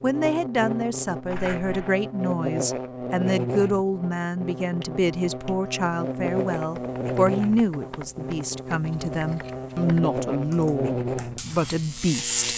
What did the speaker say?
When they had done their supper they heard a great noise, and the good old man began to bid his poor child farewell, for he knew it was the Beast coming to them. "Not a lord, but a beast,"